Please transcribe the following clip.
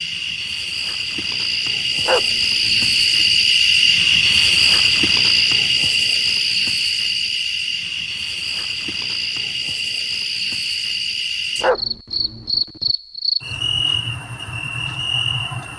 (no speech)